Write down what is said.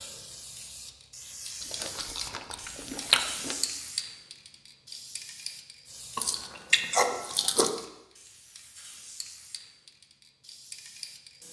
(no speech)